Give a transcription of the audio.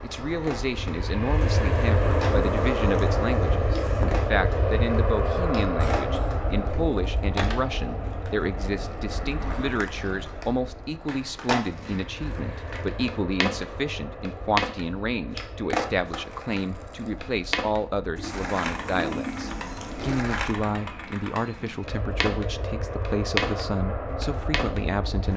its realization is enormously hampered by the division of its languages, and the fact that in the Bohemian language, in Polish and in Russian, there exist distinct literatures almost equally splendid in achievement, but equally insufficient in quantity and range to establish a claim to replace all other Slavonic dialects. Beginning of July, and the artificial temperature which takes the place of the sun, so frequently absent in